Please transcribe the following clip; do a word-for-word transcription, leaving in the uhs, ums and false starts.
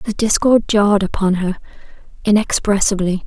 The discord jarred upon her, inexpressibly.